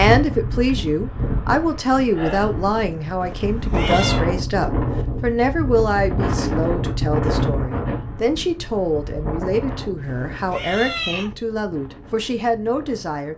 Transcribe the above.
And if it please you, I will tell you without lying how I came to be thus raised up, for never will I be slow to tell the story." Then she told and related to her how Eric came to La Lutte, for she had no desire